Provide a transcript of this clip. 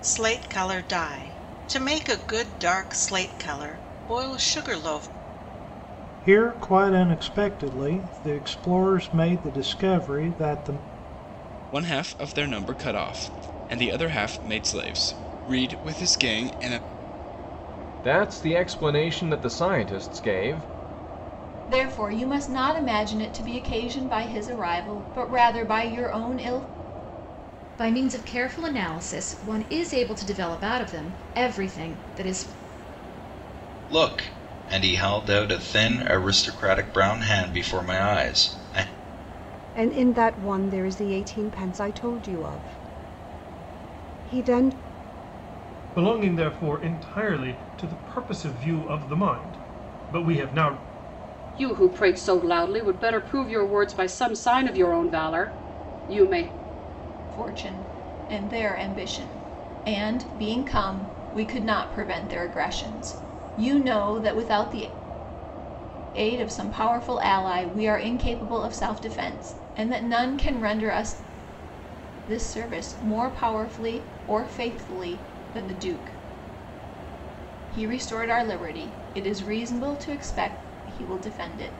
Slate color dye. To make a good dark slate color, boil sugar loaf. Here, quite unexpectedly, the explorers made the discovery that the one half of their number cut off, and the other half made slaves. Reed with his gang and That's the explanation that the scientists gave. Therefore, you must not imagine it to be occasioned by his arrival, but rather by your own ill. By means of careful analysis, one is able to develop out of them everything that is... Look, and he held out a thin, aristocratic brown hand before my eyes. And in that one there is the 18 pence I told you of. He then... Belonging therefore entirely to the purposive view of the mind. But we have now... You who prate so loudly would better prove your words by some sign of your own valor. You may... Fortune, and their ambition. And, being come, we could not prevent their aggressions. You know that without the aid of some powerful ally we are incapable of self-defense, and that none can render us this service more powerfully or faithfully than the Duke. He restored our liberty. It is reasonable to expect he will defend it.